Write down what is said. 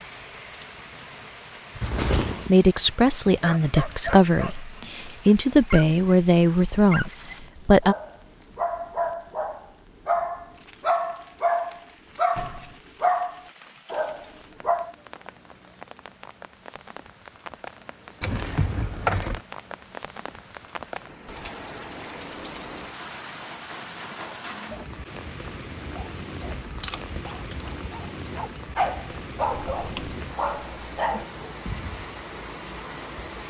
made expressly on the Discovery, into the bay where they were thrown, but